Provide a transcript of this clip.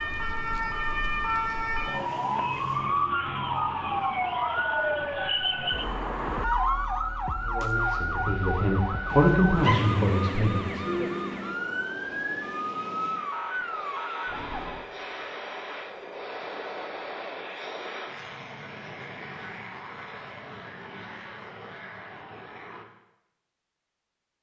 Qualche quasi un po' l'esperienza.